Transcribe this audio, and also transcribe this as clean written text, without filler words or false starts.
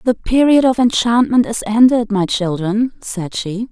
"The period of enchantment is ended, my children," said she.